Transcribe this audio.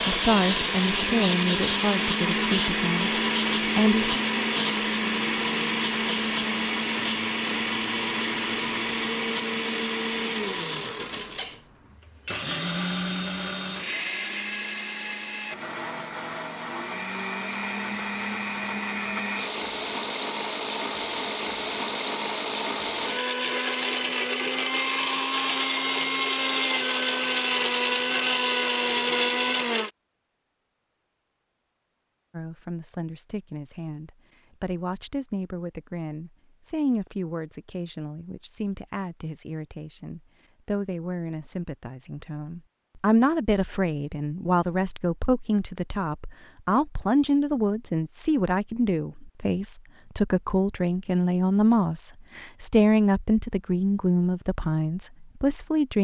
The start and the strain made it hard to go to sleep again. Andy from the slender stick in his hand, but he watched his neighbor with a grin, saying a few words occasionally which seemed to add to his irritation, though they were in a sympathizing tone. "I'm not a bit afraid, and while the rest go poking to the top, I'll plunge into the woods and see what I can do." Face took a cool drink and lay on the moss, staring up into the green gloom of the pines, blissfully dreaming